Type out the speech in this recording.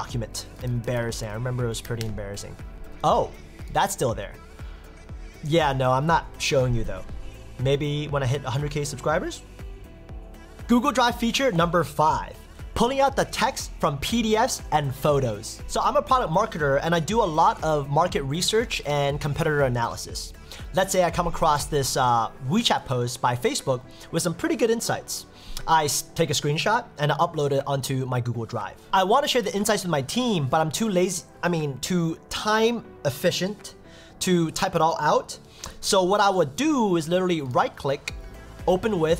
document. Embarrassing. I remember it was pretty embarrassing. Oh, that's still there. Yeah, no, I'm not showing you though. Maybe when I hit 100K subscribers? Google Drive feature number 5. Pulling out the text from PDFs and photos. So I'm a product marketer and I do a lot of market research and competitor analysis. Let's say I come across this WeChat post by Facebook with some pretty good insights. I take a screenshot and I upload it onto my Google Drive. I want to share the insights with my team, but I'm too lazy, too time efficient to type it all out. So what I would do is literally right click, open with,